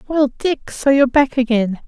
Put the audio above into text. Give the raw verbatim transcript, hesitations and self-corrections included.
Well, Dick, so you're back again.